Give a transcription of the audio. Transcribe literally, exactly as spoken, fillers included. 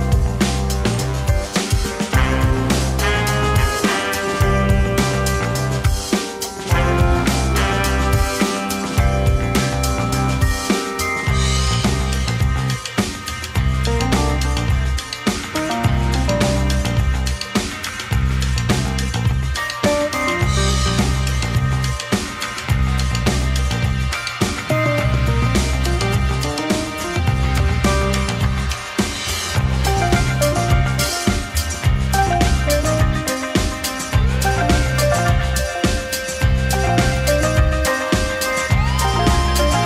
(no speech)